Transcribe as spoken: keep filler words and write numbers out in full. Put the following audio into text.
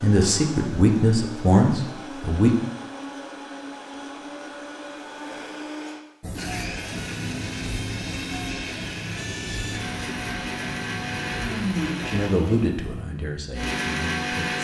And the secret weakness of Florence, a weak she never alluded to it, I dare say.